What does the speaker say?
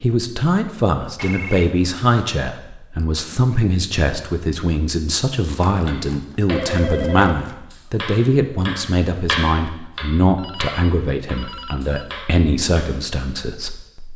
He was tied fast in a baby's high chair, and was thumping his chest with his wings in such a violent and ill-tempered manner that Davy at once made up his mind not to aggravate him under any circumstances.